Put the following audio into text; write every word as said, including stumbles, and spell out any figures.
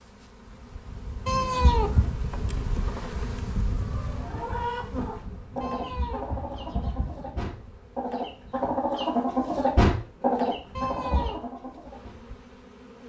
(no speech)